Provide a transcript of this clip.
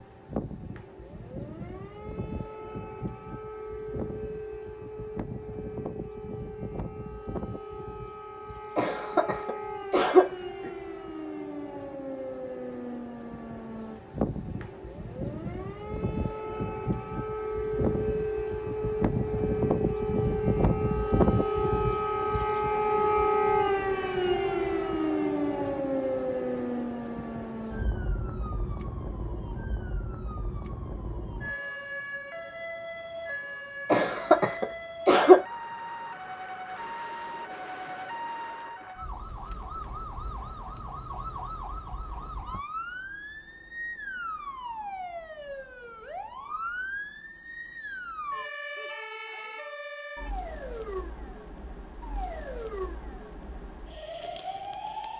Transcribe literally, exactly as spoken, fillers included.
(no speech)